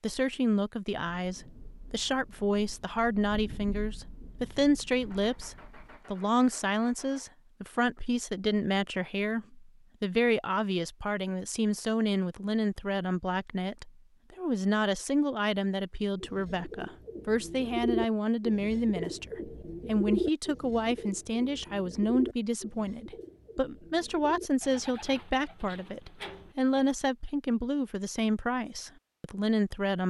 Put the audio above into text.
The searching look of the eyes, the sharp voice, the hard knotty fingers, the thin straight lips, the long silences, the front piece that didn't match her hair, the very obvious parting that seemed sewn in with linen thread on black net. There was not a single item that appealed to Rebecca. First they had it I wanted to marry the minister, and when he took a wife in Standish I was known to be disappointed. But Mr. Watson says he'll take back part of it, and let us have pink and blue for the same price, with linen thread on